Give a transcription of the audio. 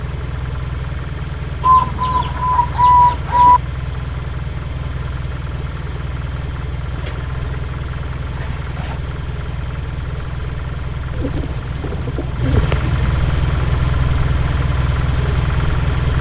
(no speech)